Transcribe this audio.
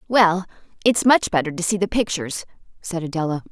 "Well, it's much better to see the pictures," said Adela.